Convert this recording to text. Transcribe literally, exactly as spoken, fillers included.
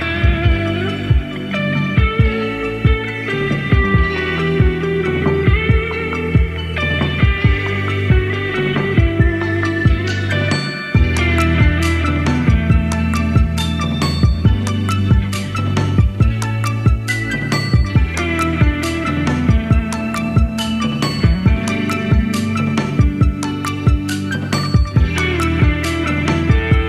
(no speech)